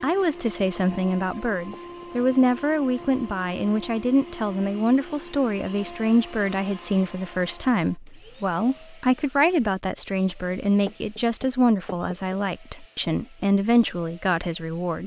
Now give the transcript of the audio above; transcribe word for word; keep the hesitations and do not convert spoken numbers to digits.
I was to say something about birds. There was never a week went by in which I didn't tell them a wonderful story of a strange bird I had seen for the first time. Well, I could write about that strange bird and make it just as wonderful as I liked, and eventually got his reward.